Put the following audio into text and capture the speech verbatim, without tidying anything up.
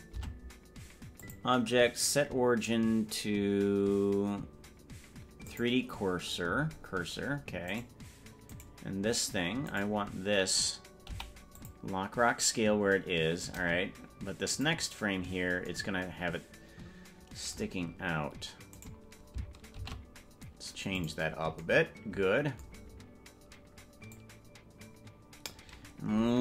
Object, set origin to three D cursor. Cursor, okay. And this thing, I want this lock rock scale where it is, alright. But this next frame here, it's gonna have it sticking out. Let's change that up a bit. Good. Mm.